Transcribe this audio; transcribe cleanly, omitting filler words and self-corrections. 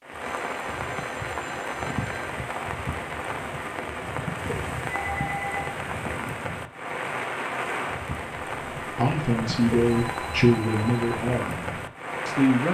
I fancy the children never are.